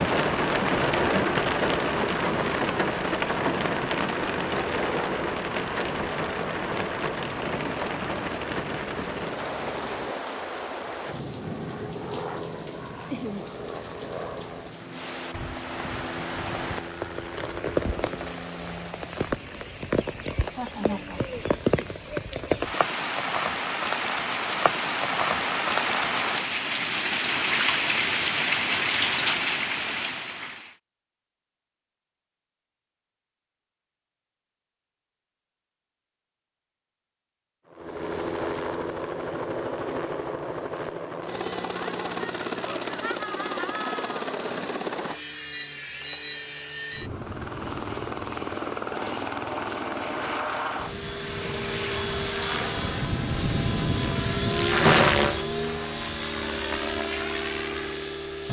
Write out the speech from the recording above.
(no speech)